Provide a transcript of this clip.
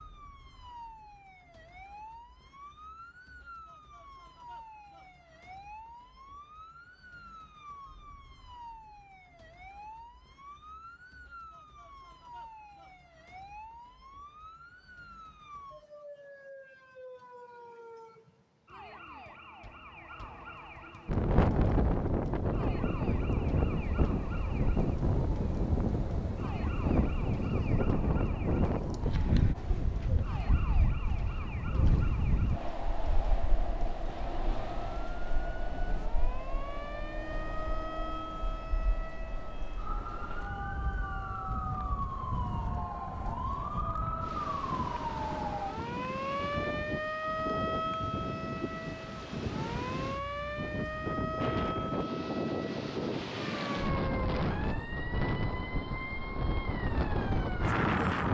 (no speech)